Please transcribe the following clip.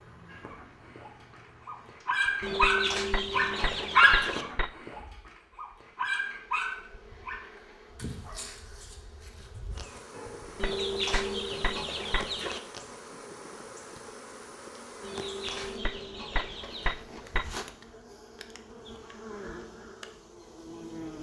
(no speech)